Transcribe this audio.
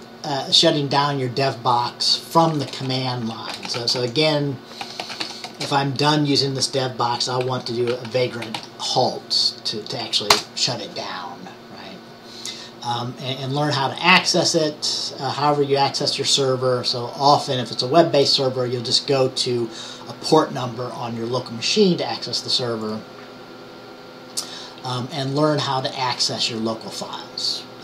shutting down your dev box from the command line. So again, if I'm done using this dev box, I want to do a Vagrant halt to actually shut it down, right? And learn how to access it, however you access your server. So often, if it's a web-based server, you'll just go to a port number on your local machine to access the server, and learn how to access your local files.